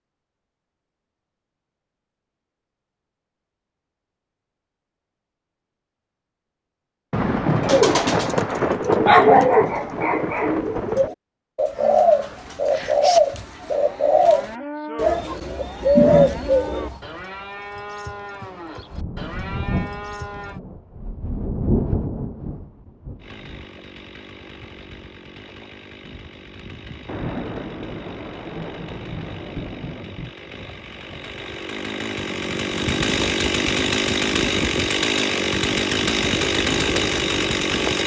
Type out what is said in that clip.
(no speech)